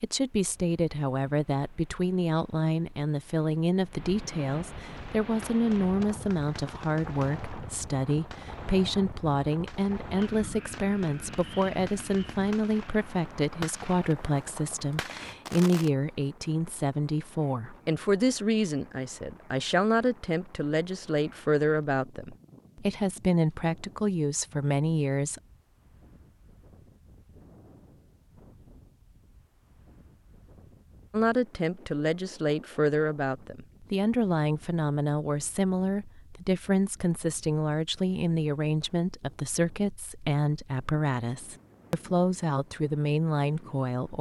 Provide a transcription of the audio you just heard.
It should be stated, however, that between the outline and the filling in of the details, there was an enormous amount of hard work, study, patient plotting, and endless experiments before Edison finally perfected his quadruplex system in the year 1874. And for this reason, I said, I shall not attempt to legislate further about them. It has been in practical use for many years. Not attempt to legislate further about them. The underlying phenomena were similar, the difference consisting largely in the arrangement of the circuits and apparatus. It flows out through the main line coil